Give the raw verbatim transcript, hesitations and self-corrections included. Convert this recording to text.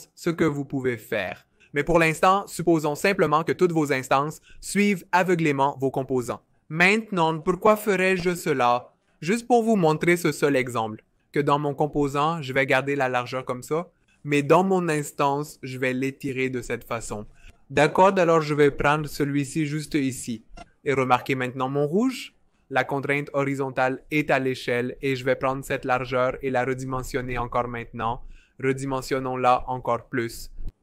ce que vous pouvez faire. Mais pour l'instant, supposons simplement que toutes vos instances suivent aveuglément vos composants. Maintenant, pourquoi ferais-je cela? Juste pour vous montrer ce seul exemple, que dans mon composant, je vais garder la largeur comme ça, mais dans mon instance, je vais l'étirer de cette façon. D'accord, alors je vais prendre celui-ci juste ici. Et remarquez maintenant mon rouge. La contrainte horizontale est à l'échelle et je vais prendre cette largeur et la redimensionner encore maintenant. Redimensionnons-la encore plus.